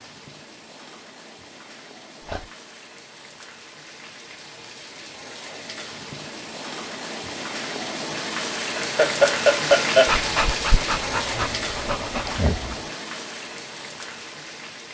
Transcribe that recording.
(no speech)